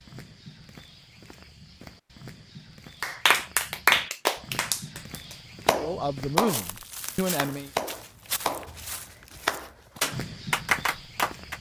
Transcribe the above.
Of the moon to an enemy.